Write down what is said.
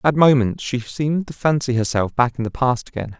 At moments, she seemed to fancy herself back in the past again,